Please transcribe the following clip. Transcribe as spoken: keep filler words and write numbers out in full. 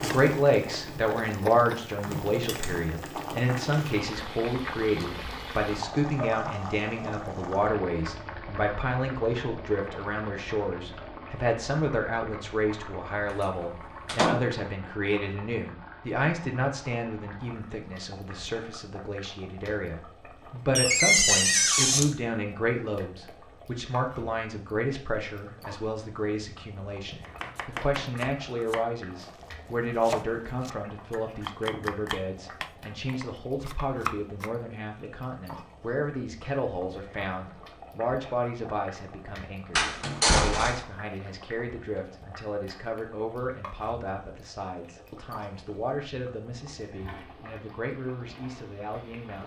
Great lakes that were enlarged during the glacial period, and in some cases wholly created by the scooping out and damming up of the waterways and by piling glacial drift around their shores, have had some of their outlets raised to a higher level, and others have been created anew. The ice did not stand with an even thickness over the surface of the glaciated area, but at some point it moved down in great lobes, which marked the lines of greatest pressure as well as the greatest accumulation. The question naturally arises, where did all the dirt come from to fill up these great riverbeds and change the whole topography of the northern half of the continent? Wherever these kettle holes are found, large bodies of ice have become anchored, and the ice behind it has carried the drift until it is covered over and piled up at the sides. At times, the watershed of the Mississippi and of the great rivers east of the Allegheny Mountains